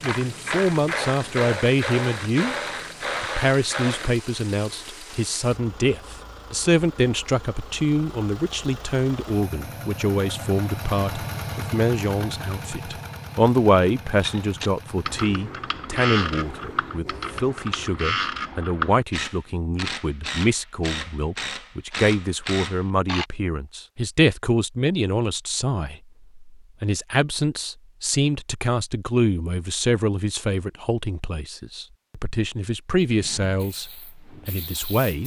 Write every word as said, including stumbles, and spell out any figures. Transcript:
Within four months after I bade him adieu, the Paris newspapers announced his sudden death. The servant then struck up a tune on the richly toned organ, which always formed a part of Mangins' outfit. On the way, passengers got for tea tannin water with filthy sugar and a whitish-looking liquid miscalled milk, which gave this water a muddy appearance. His death caused many an honest sigh, and his absence seemed to cast a gloom over several of his favourite halting places. A repetition of his previous sails, and in this way